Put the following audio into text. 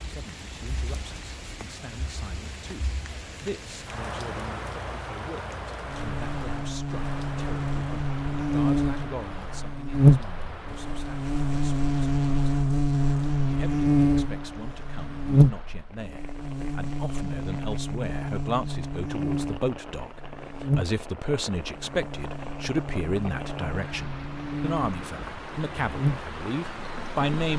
Suddenly she interrupts us and stands silent too. This ensures the matter of her words, and that would have struck terribly home. Guards Llangorren had something in his mind more substantial than this sort of. He evidently expects one to come who is not yet there, and oftener than elsewhere her glances go towards the boat dock, as if the personage expected should appear in that direction. An army fellow, from the cavalry, I believe, by name